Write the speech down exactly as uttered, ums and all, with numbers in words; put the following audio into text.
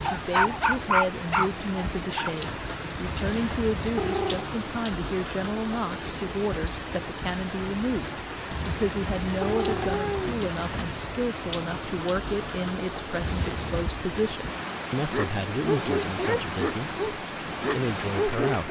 He bathed his head and moved him into the shade, returning to his duties just in time to hear General Knox give orders that the cannon be removed, because he had no other gunner cool enough and skilful enough to work it in its present exposed position. He must have had witnesses in such a business, and he drove her out.